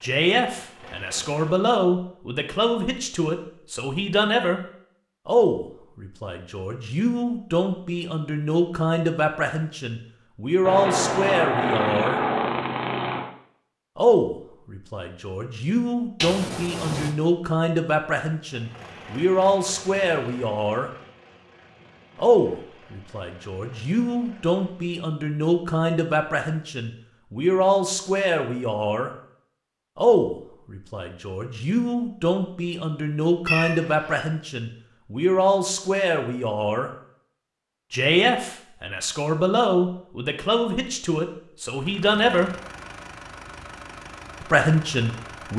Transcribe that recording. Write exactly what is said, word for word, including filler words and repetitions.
J F, and a score below, with a clove hitched to it, so he done ever. Oh, replied George, you don't be under no kind of apprehension. We're all square, we are. Oh, replied George, you don't be under no kind of apprehension. We're all square, we are. Oh, replied George, you don't be under no kind of apprehension. We're all square, we are. Oh, replied George, you don't be under no kind of apprehension. We're all square, we are. J F, and a score below, with a clove hitched to it, so he done ever. Apprehension.